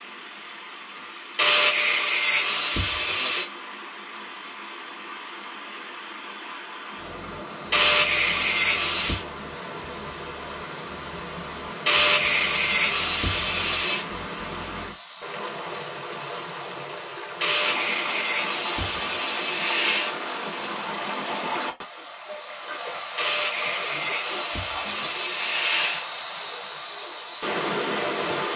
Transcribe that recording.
(no speech)